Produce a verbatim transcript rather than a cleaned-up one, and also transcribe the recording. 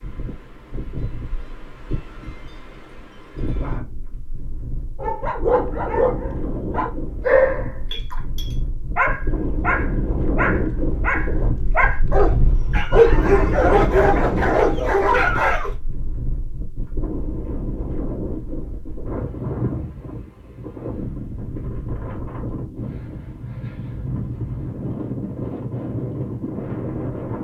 (no speech)